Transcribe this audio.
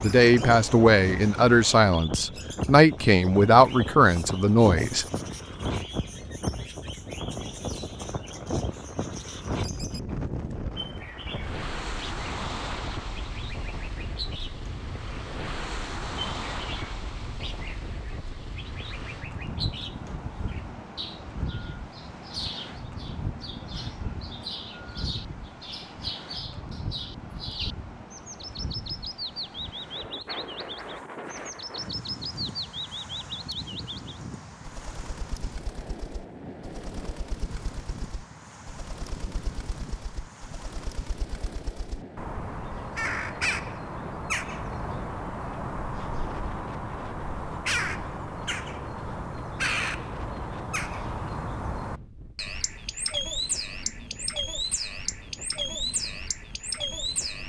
The day passed away in utter silence. Night came without recurrence of the noise.